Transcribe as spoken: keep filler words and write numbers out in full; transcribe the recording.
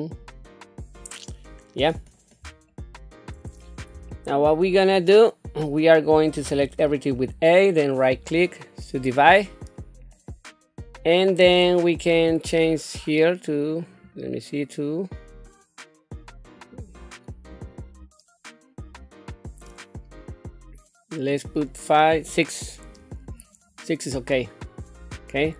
Yeah. Now what we're gonna do, we are going to select everything with A, then right click to divide, and then we can change here to, let me see, to let's put five, six. Six is okay. Okay.